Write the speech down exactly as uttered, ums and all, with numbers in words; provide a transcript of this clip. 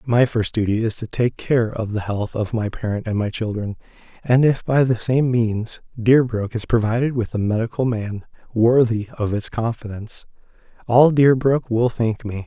My first duty is to take care of the health of my parent and my children, and if by the same means Deerbrook is provided with a medical man worthy of its confidence, all Deerbrook will thank me.